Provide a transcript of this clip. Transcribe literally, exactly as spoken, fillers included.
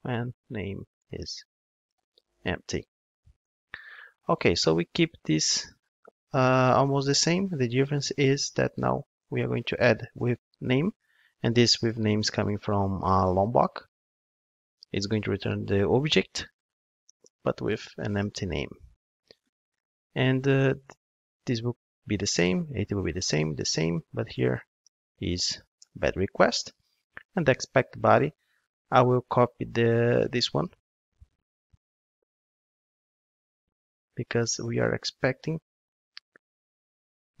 and name is empty. Okay, so we keep this uh, almost the same. The difference is that now we are going to add with name, and this with names coming from uh, Lombok. It's going to return the object, but with an empty name. And uh, this will be the same, it will be the same, the same, but here is bad request. And the expect body, I will copy the this one, because we are expecting